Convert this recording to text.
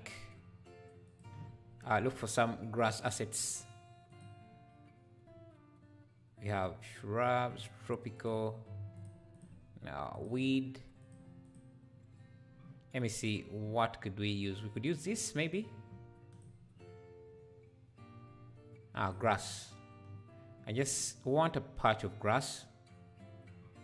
Look for some grass assets. We have shrubs, tropical, weed. Let me see, what could we use? We could use this maybe. Grass. I just want a patch of grass.